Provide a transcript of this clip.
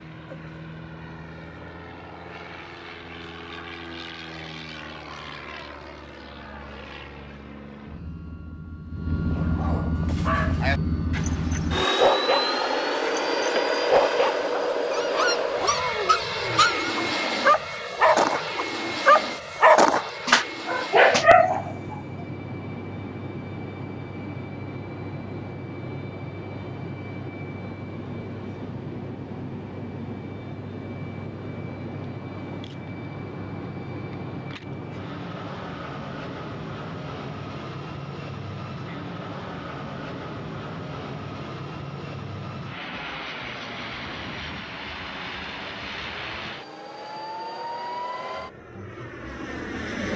(no speech)